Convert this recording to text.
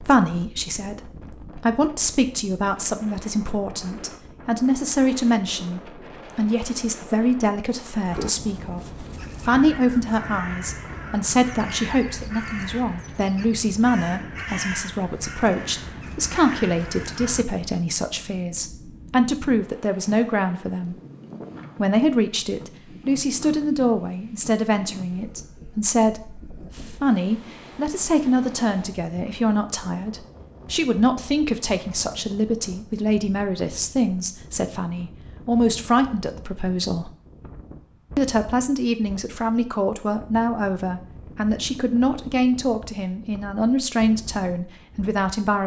"Fanny," she said, "I want to speak to you about something that is important and necessary to mention, and yet it is a very delicate affair to speak of." Fanny opened her eyes and said that she hoped that nothing was wrong. Then Lucy's manner, as Mrs. Robarts approached, was calculated to dissipate any such fears, and to prove that there was no ground for them. When they had reached it, Lucy stood in the doorway instead of entering it, and said, "Fanny, let us take another turn together if you are not tired." "She would not think of taking such a liberty with Lady Meredith's things," said Fanny, almost frightened at the proposal. That her pleasant evenings at Framley Court were now over, and that she could not again talk to him in an unrestrained tone and without embarrassment.